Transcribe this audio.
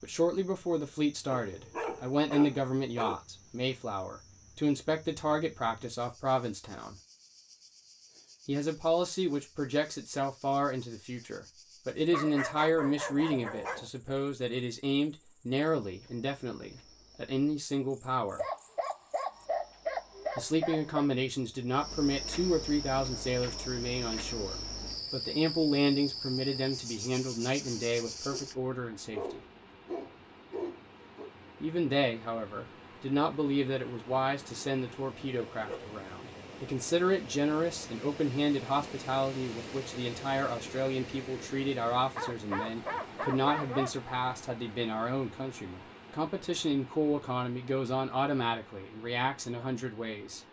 But shortly before the fleet started, I went in the government yacht, Mayflower, to inspect the target practice off Provincetown. He has a policy which projects itself far into the future, but it is an entire misreading of it to suppose that it is aimed narrowly and definitely at any single power. The sleeping accommodations did not permit 2,000 or 3,000 sailors to remain on shore, but the ample landings permitted them to be handled night and day with perfect order and safety. Even they, however, did not believe that it was wise to send the torpedo craft around. The considerate, generous, and open-handed hospitality with which the entire Australian people treated our officers and men could not have been surpassed had they been our own countrymen. Competition in coal economy goes on automatically and reacts in 100 ways.